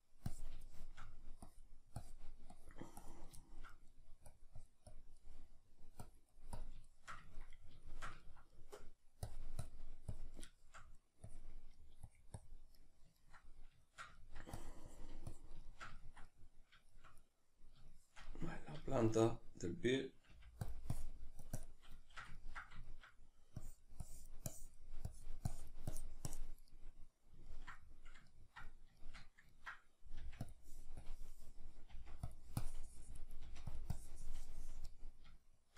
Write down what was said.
La planta del pie.